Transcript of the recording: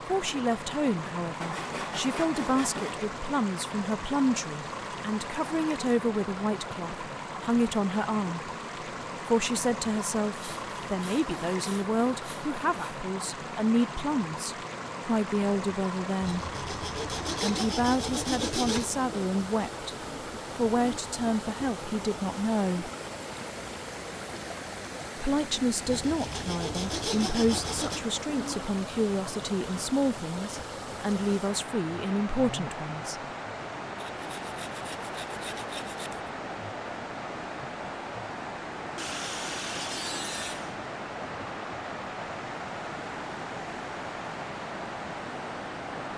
Before she left home, however, she filled a basket with plums from her plum tree and, covering it over with a white cloth, hung it on her arm. For she said to herself, "There may be those in the world who have apples and need plums," cried the elder brother then. And he bowed his head upon his saddle and wept, for where to turn for help he did not know. Politeness does not, however, impose such restraints upon curiosity in small things and leave us free in important ones.